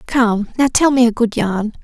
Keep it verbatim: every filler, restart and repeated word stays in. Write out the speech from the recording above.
Come, now tell me a good yarn.